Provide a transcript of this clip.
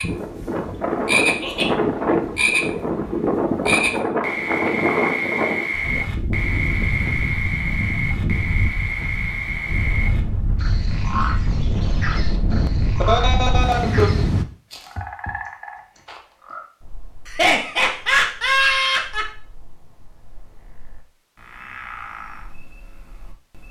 (no speech)